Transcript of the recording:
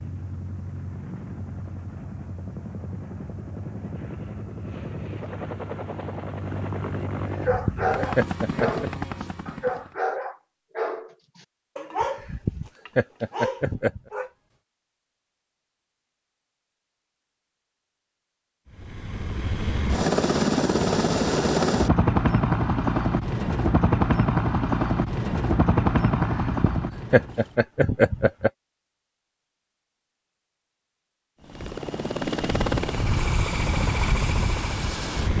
(no speech)